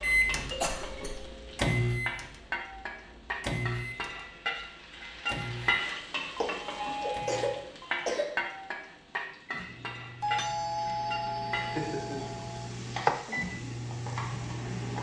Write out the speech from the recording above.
(no speech)